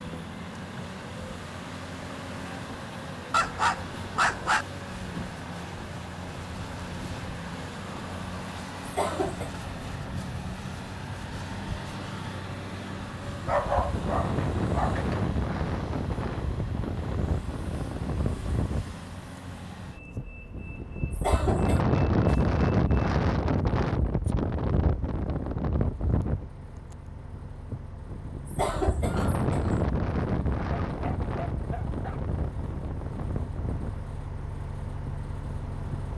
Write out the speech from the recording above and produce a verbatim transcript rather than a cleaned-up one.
(no speech)